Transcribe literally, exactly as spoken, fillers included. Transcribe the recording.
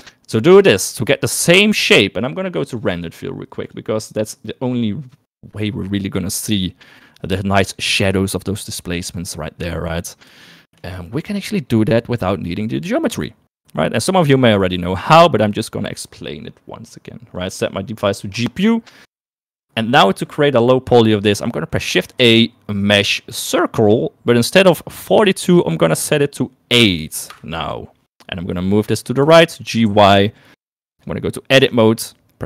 So do this to get the same shape. And I'm going to go to rendered field real quick, because that's the only way we're really going to see the nice shadows of those displacements right there, right? And we can actually do that without needing the geometry, right? And some of you may already know how, but I'm just going to explain it once again, right? Set my device to G P U. And now to create a low poly of this, I'm going to press Shift A, mesh circle, but instead of forty-two, I'm going to set it to eight now. And I'm going to move this to the right, G Y. I'm going to go to edit mode,